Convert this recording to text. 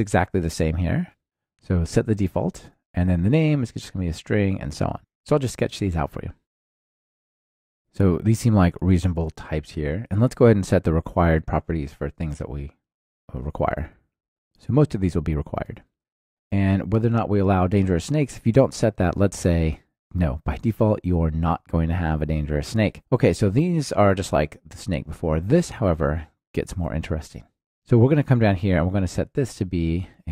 exactly the same here. So set the default, and then the name is just going to be a string and so on. So I'll just sketch these out for you. So these seem like reasonable types here. And let's go ahead and set the required properties for things that we require. So most of these will be required. And whether or not we allow dangerous snakes, if you don't set that, let's say, no, by default, you're not going to have a dangerous snake. Okay, so these are just like the snake before. This, however, gets more interesting. So we're going to come down here and we're going to set this to be